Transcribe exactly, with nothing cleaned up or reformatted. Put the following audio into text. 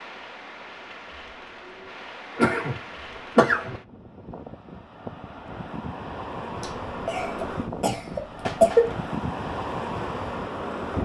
(no speech)